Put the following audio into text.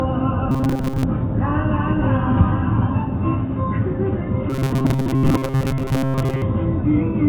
(no speech)